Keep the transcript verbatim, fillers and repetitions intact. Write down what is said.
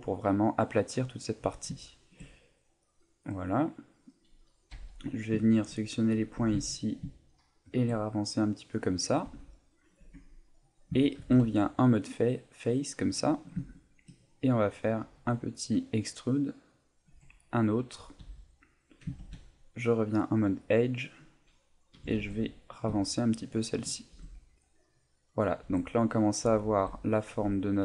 pour vraiment aplatir toute cette partie. Voilà. Je vais venir sélectionner les points ici et les avancer un petit peu comme ça. Et on vient en mode face comme ça. Et on va faire un petit extrude, un autre. Je reviens en mode edge et je vais ravancer un petit peu celle-ci. Voilà, donc là on commence à avoir la forme de notre